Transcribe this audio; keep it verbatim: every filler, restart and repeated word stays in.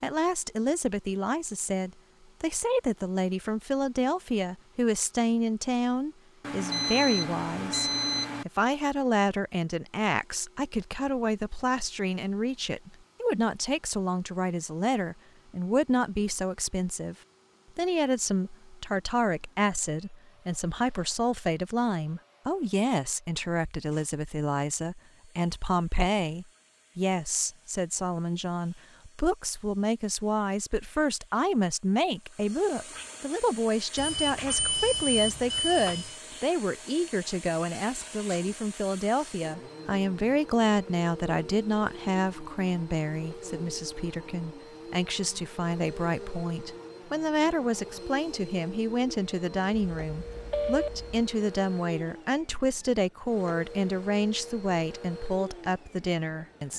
At last Elizabeth Eliza said, "They say that the lady from Philadelphia, who is staying in town, is very wise. If I had a ladder and an axe, I could cut away the plastering and reach it. It would not take so long to write as a letter, and would not be so expensive." Then he added some tartaric acid and some hypersulfate of lime. "Oh, yes," interrupted Elizabeth Eliza, "and Pompeii." "Yes," said Solomon John, "books will make us wise, but first I must make a book." The little boys jumped out as quickly as they could. They were eager to go and ask the lady from Philadelphia. "I am very glad now that I did not have cranberry," said Missus Peterkin, anxious to find a bright point. When the matter was explained to him, he went into the dining room, looked into the dumbwaiter, untwisted a cord, and arranged the weight, and pulled up the dinner. And